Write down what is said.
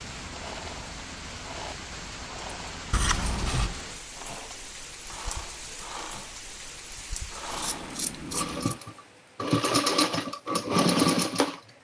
(no speech)